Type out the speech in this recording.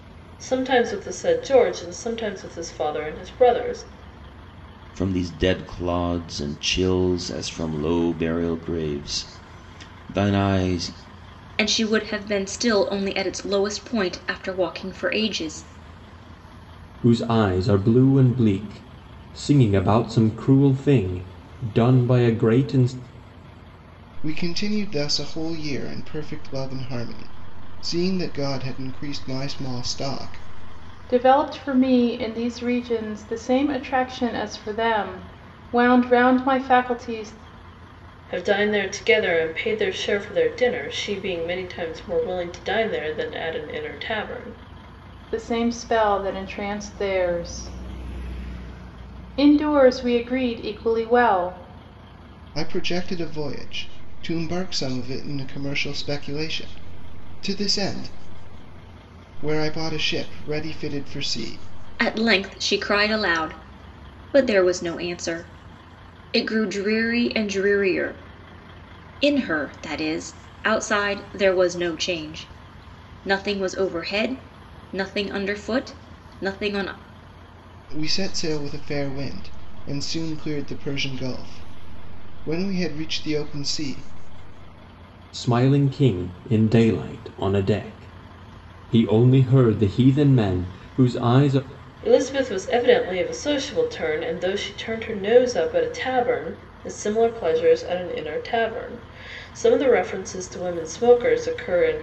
Sometimes with the said George, and sometimes with his father and his brothers. From these dead clods and chills as from low burial graves, thine eyes... And she would have been still only at its lowest point after walking for ages. Whose eyes are blue and bleak, singing about some cruel thing done by a great and... We continued thus a whole year in perfect love and harmony, seeing that God had increased my small stock. Developed for me in these regions the same attraction as for them, wound round my faculties, have dined there together and paid their share for their dinner, she being many times more willing to dine there than at an inner tavern. The same spell that entranced theirs. Indoors we agreed equally well. I projected a voyage, to embark some of it in a commercial speculation, to this end, where I bought a ship ready fitted for sea. At length she cried aloud, but there was no answer. It grew dreary and drearier. In her, that is. Outside there was no change. Nothing was overhead, nothing underfoot, nothing on... We set sail with a fair wind, and soon cleared the Persian Gulf. When we had reached the open sea, smiling king in daylight on a deck, he only heard the heathen men whose eyes are... Elizabeth was evidently of a sociable turn, and though she turned her nose up at a tavern, with similar pleasures at an inner tavern. Some of the references to women smokers occur in